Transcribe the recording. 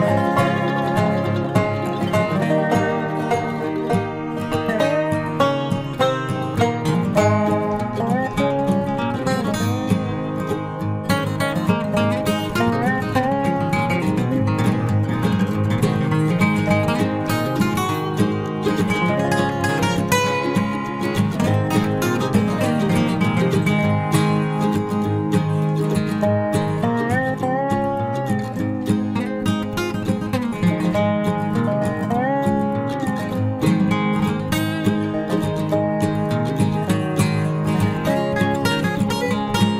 (no speech)